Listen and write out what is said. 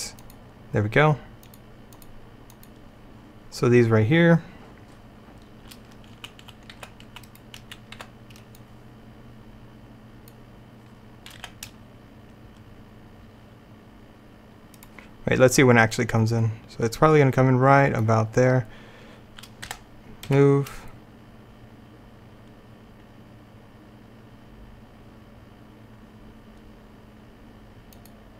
There we go. So these right here. Wait, let's see when it actually comes in. So it's probably going to come in right about there. Move.